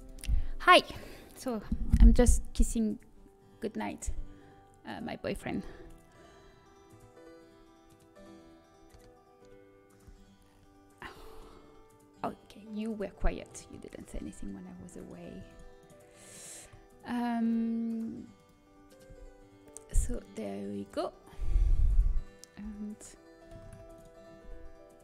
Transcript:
Hi. So I'm just kissing goodnight my boyfriend. Okay, you were quiet. You didn't say anything when I was away. So there we go. And